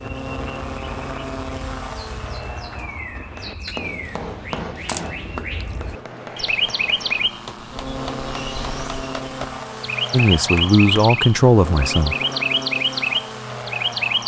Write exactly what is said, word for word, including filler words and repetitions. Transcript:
I lose all control of myself.